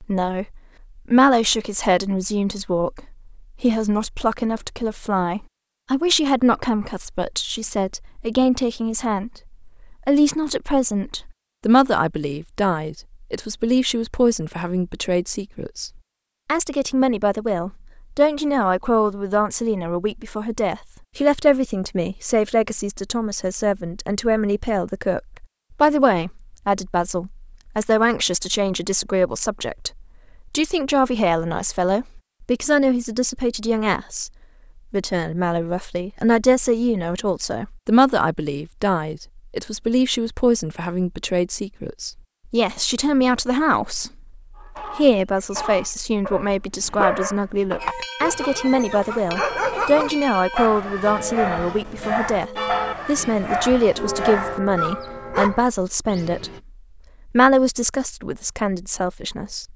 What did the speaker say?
No. Mallow shook his head and resumed his walk. He has not pluck enough to kill a fly. I wish you had not come, Cuthbert, she said, again taking his hand. At least not at present. The mother, I believe, died. It was believed she was poisoned for having betrayed secrets. As to getting money by the will, don't you know I quarrelled with Aunt Selina a week before her death? She left everything to me, save legacies to Thomas, her servant, and to Emily Pale, the cook. By the way, added Basil, as though anxious to change a disagreeable subject, do you think Jarvey Hale a nice fellow? Because I know he's a dissipated young ass, returned Mallow roughly, and I dare say you know it also. The mother, I believe, died. It was believed she was poisoned for having betrayed secrets. Yes, she turned me out of the house. Here Basil's face assumed what may be described as an ugly look. As to getting money by the will, don't you know I quarrelled with Aunt Selina a week before her death? This meant that Juliet was to give the money, and Basil to spend it. Mallow was disgusted with this candid selfishness.